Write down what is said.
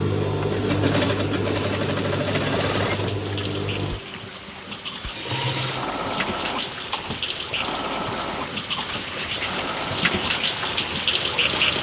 (no speech)